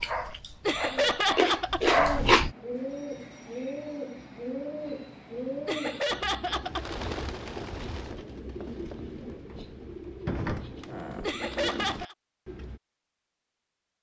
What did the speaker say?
(no speech)